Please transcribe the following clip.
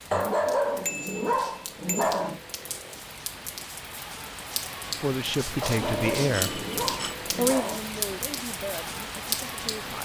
For the ship to take to the air.